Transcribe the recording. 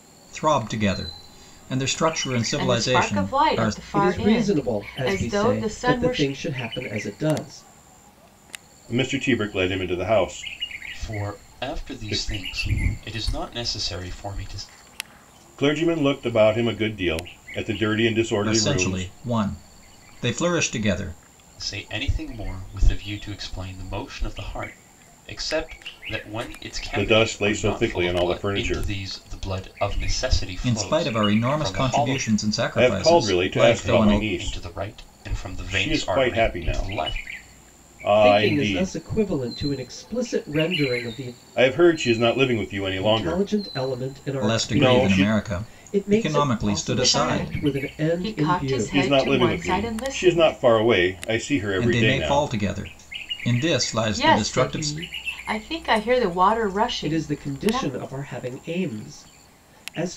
throb together, and their structure and civilization are... It is reasonable, as we say, that the thing should happen as it does. Mr. Teebrick led him into the house. For after these things, it is not necessary for me to... Clergyman looked about him a good deal, at the dirty and disorderly rooms. 1. They flourished together. Say anything more with a view to explain the motion of the heart, except that when its cavity the dust lay so thickly on all the furniture. Into these, the blood of necessity flows. In spite of our enormous contributions and sacrifices, I have called really to ask about my niece. Into the right, and from the veins she is quite happy now. Left. Thinking is thus equivalent to an explicit rendering of the... I have heard she is not living with you any longer. Intelligent element in our... Less degree than America. It economically stood aside. With an end in view. She is not living with me. She is not far away. I see her every day now. And they may fall together. In this lies the destructive... I think I hear the water rushing. It is the condition of our having aims. As